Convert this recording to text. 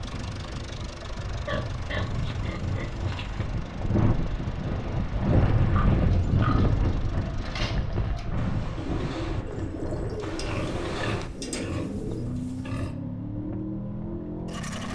(no speech)